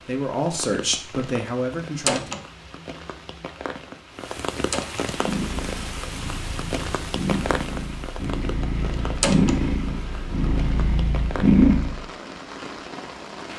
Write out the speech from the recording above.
They were all searched, but they, however, contracted.